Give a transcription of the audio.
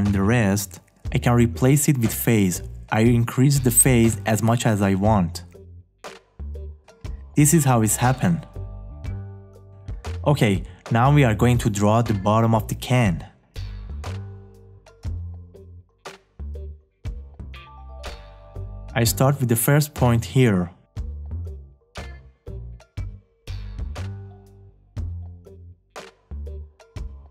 and the rest, I can replace it with phase. I increase the phase as much as I want. This is how it's happened. Okay, now we are going to draw the bottom of the can. I start with the first point here.